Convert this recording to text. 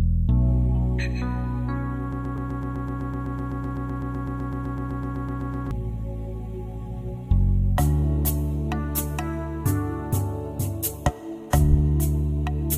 (no speech)